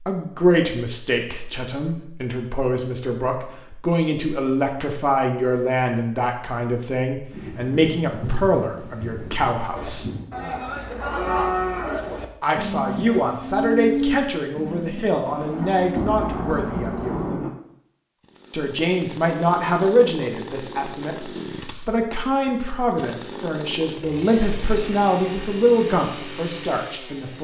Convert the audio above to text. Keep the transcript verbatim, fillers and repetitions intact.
"A great mistake, Chet'm," interposed Mister Brooke, "going into electrifying your land and that kind of thing, and making a parlor of your cow-house. I saw you on Saturday cantering over the hill on a nag not worthy of you. Sir James might not have originated this estimate, but a kind Providence furnishes the limpest personality with a little gump or starch in the